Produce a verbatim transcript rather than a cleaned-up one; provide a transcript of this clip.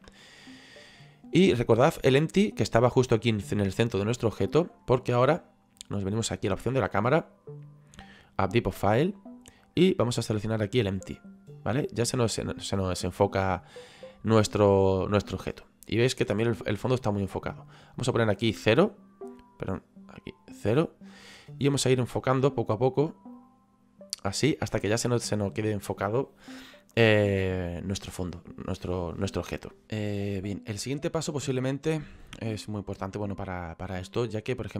Y recordad el empty que estaba justo aquí en el centro de nuestro objeto, porque ahora nos venimos aquí a la opción de la cámara, App of File, y vamos a seleccionar aquí el empty, ¿vale? Ya se nos, se nos enfoca nuestro, nuestro objeto. Y veis que también el, el fondo está muy enfocado. Vamos a poner aquí cero, perdón, aquí cero, y vamos a ir enfocando poco a poco, así, hasta que ya se nos, se nos quede enfocado eh, nuestro fondo, nuestro, nuestro objeto. Eh, bien, el siguiente paso posiblemente es muy importante, bueno, para, para esto, ya que, por ejemplo,